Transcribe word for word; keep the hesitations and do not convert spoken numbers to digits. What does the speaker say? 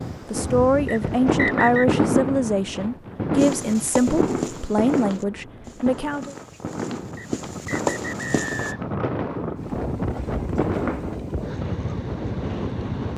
The story of ancient Irish civilization gives in simple, plain language an account of